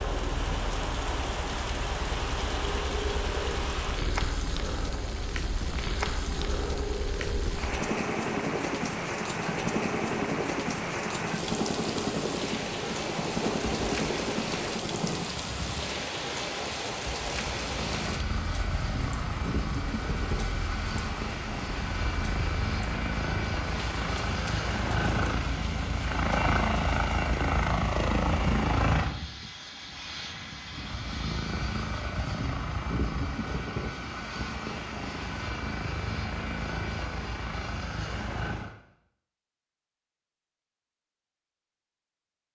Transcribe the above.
(no speech)